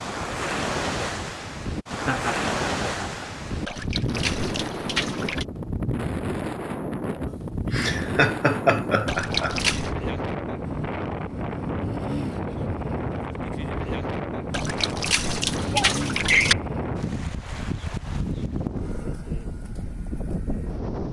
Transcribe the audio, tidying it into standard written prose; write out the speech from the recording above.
(no speech)